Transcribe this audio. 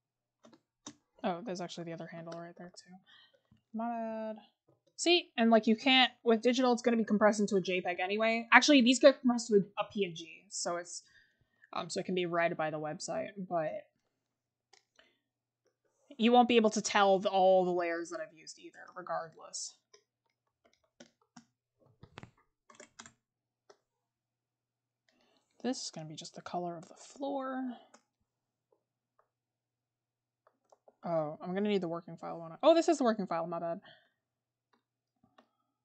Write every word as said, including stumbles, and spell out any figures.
Oh, there's actually the other handle right there too. My bad. See, and like you can't, with digital, it's going to be compressed into a JPEG anyway. Actually, these get compressed to a, a P N G, so it's, um, so it can be read by the website, but you won't be able to tell the, all the layers that I've used either, regardless. This is going to be just the color of the floor. Oh, I'm going to need the working file one. Oh, this is the working file, my bad.